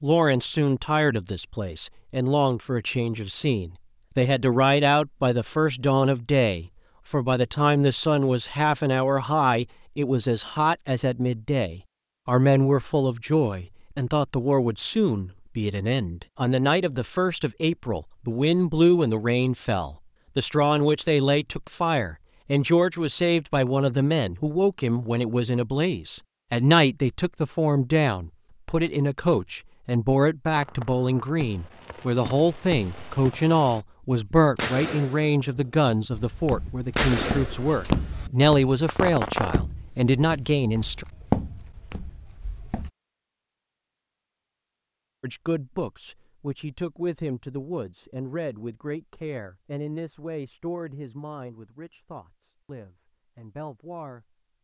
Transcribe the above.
Law rence soon tired of this place, and longed for a change of scene. They had to ride out by the first dawn of day, for by the time the sun was half an hour high it was as hot as at mid day. Our men were full of joy, and thought the war would soon be at an end. On the night of the 1st of A pril the wind blew and the rain fell. The straw in which they lay took fire, and George was saved by one of the men, who woke him when it was in a blaze. At night they took the form down, put it in a coach, and bore it back to Bowling Green, where the whole thing, coach and all, was burnt right in range of the guns of the fort where the King's troops were. Nellie was a frail child, and did not gain in strength. Good books, which he took with him to the woods, and read with great care, and in this way stored his mind with rich thoughts. Live, and Belvoir